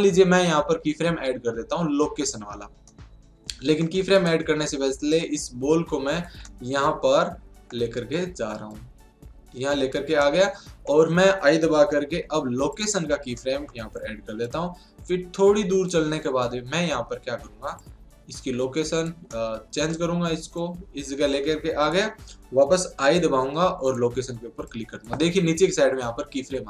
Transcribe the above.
लीजिए मैं यहाँ पर की फ्रेम ऐड कर देता हूँ लोकेशन वाला, लेकिन की फ्रेम ऐड करने से पहले इस बॉल को मैं यहाँ पर लेकर के जा रहा हूँ, यहाँ लेकर के आ गया और मैं आई दबा करके अब लोकेशन का की फ्रेम यहाँ पर ऐड कर देता हूँ। फिर थोड़ी दूर चलने के बाद मैं यहाँ पर क्या करूँगा, इसकी लोकेशन चेंज करूंगा, इसको इस जगह लेकर के आ गया, वापस आई दबाऊंगा और लोकेशन के ऊपर क्लिक करूंगा। देखिए नीचे की साइड में यहाँ पर की फ्रेम